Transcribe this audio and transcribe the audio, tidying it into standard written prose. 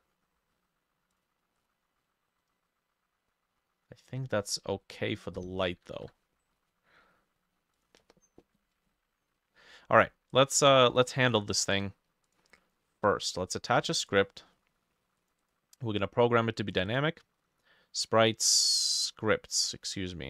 I think that's okay for the light, though. All right, let's handle this thing first. Let's attach a script. We're going to program it to be dynamic. Sprites scripts, excuse me.